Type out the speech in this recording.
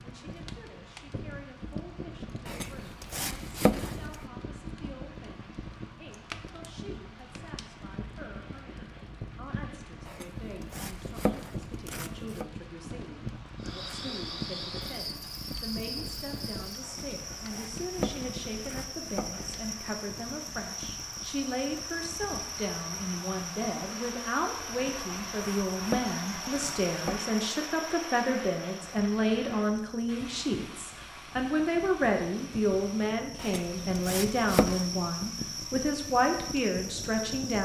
But she didn't finish. She carried a full dish to the room and sat down opposite the old man, ate till she had satisfied her hunger. Our ancestors obeyed the instructions fitting their children should receive. What school they would attend. The maiden stepped down the stair, and as soon as she had shaken up the beds and covered them afresh, she laid herself down in one bed without waiting for the old man on the stairs, and shook up the feather beds and laid on clean sheets. And when they were ready, the old man came and lay down in one, with his white beard stretching down